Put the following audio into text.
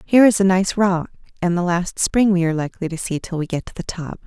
Here is a nice rock, and the last spring we are likely to see till we get to the top.